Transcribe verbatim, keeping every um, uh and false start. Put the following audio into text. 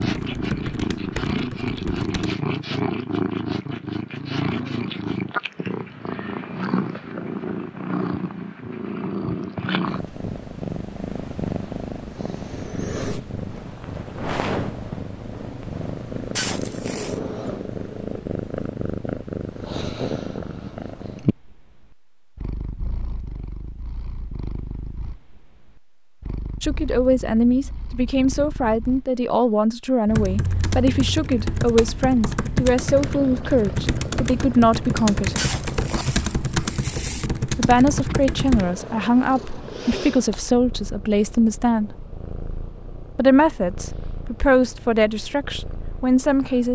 Shook it over his enemies, they became so frightened that they all wanted to run away. But if he shook it over his friends, they were so full of courage that they could not be conquered. The banners of great generals are hung up, and figures of soldiers are placed in the stand. But the methods proposed for their destruction were in some cases